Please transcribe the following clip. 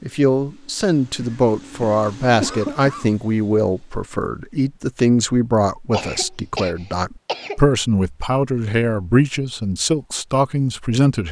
If you'll send to the boat for our basket, I think we will prefer to eat the things we brought with us, declared Doc. A person with powdered hair, breeches, and silk stockings presented